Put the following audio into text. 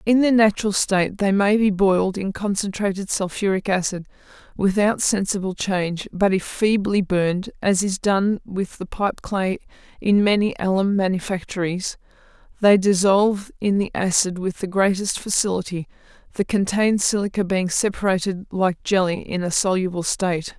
In their natural state, they may be boiled in concentrated sulfuric acid without sensible change, but if feebly burned, as is done with the pipe clay in many alum manufactories, they dissolve in the acid with the greatest facility, the contained silica being separated like jelly in a soluble state.